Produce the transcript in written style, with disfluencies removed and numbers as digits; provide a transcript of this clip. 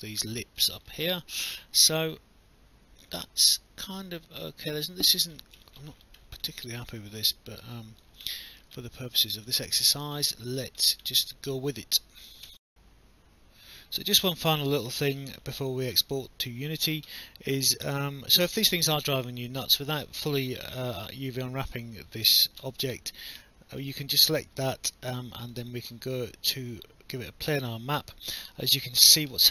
these lips up here. So that's kind of okay. This isn't, I'm not particularly happy with this, but for the purposes of this exercise, let's just go with it. So just one final little thing before we export to Unity is, so if these things are driving you nuts, without fully UV unwrapping this object, you can just select that and then we can go to give it a planar map. As you can see, what's